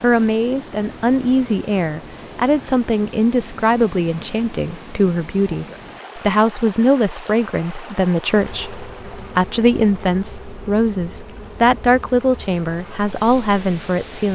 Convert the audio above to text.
Her amazed and uneasy air added something indescribably enchanting to her beauty. The house was no less fragrant than the church. After the incense, roses. That dark little chamber has all heaven for its ceiling.